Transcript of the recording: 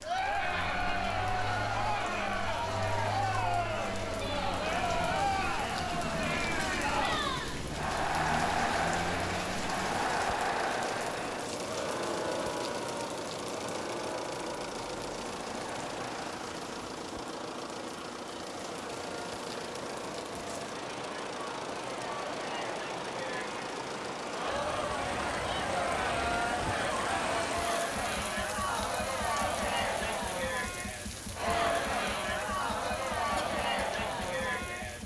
(no speech)